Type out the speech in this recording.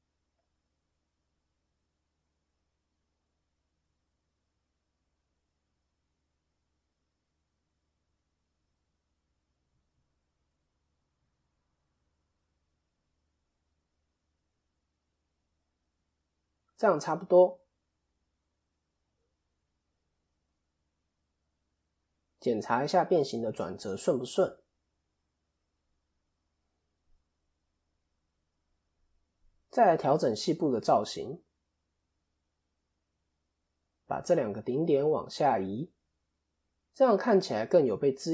这样差不多。检查一下变形的转折顺不顺。再来调整细部的造型，把这两个顶点往下移，这样看起来更有被支